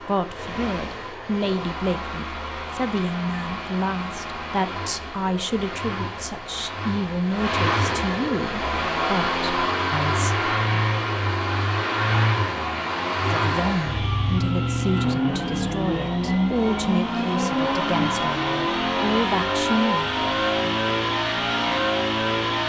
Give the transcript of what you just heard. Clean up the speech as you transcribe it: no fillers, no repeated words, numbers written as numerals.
"God forbid, Lady Blakeney," said the young man at last, "that I should attribute such evil motives to you, but as—" said the young man until it suited him to destroy it, or to make use of it against Mary. All that she knew.